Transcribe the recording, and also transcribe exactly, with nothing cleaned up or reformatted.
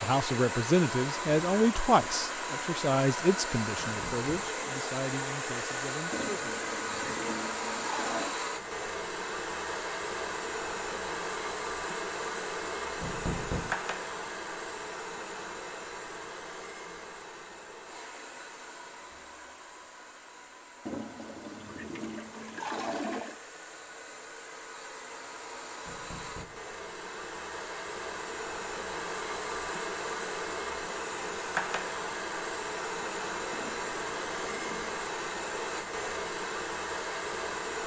The House of Representatives has only twice exercised its conditional privilege, deciding in cases of uncertainty.